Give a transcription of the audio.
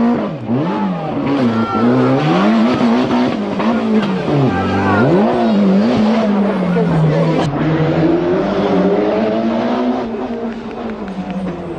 (no speech)